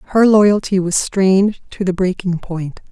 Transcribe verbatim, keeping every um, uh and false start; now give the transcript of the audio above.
Her loyalty was strained to the breaking point.